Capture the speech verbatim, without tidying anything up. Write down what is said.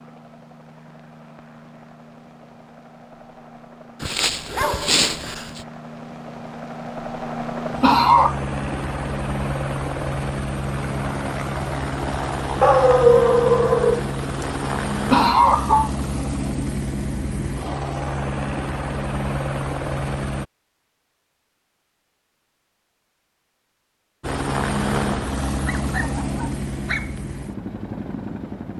(no speech)